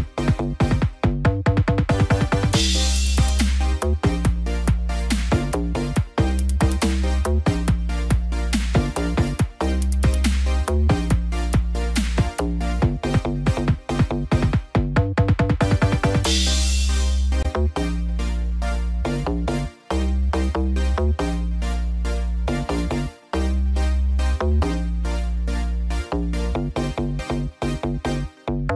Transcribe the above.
(no speech)